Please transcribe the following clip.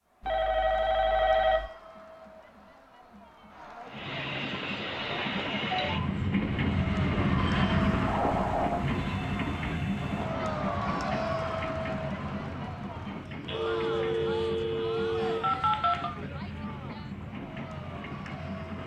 (no speech)